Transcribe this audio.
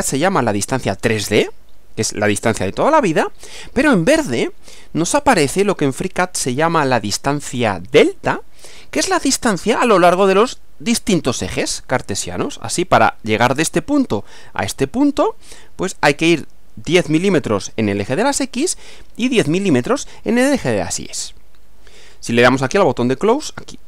se llama la distancia 3D, que es la distancia de toda la vida, pero en verde nos aparece lo que en FreeCAD se llama la distancia delta, que es la distancia a lo largo de los distintos ejes cartesianos. Así, para llegar de este punto a este punto, pues hay que ir 10 milímetros en el eje de las X y 10 milímetros en el eje de las Y. Si le damos aquí al botón de Close, aquí